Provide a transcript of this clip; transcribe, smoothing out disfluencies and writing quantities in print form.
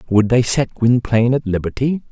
Would they set Gwynplaine at liberty?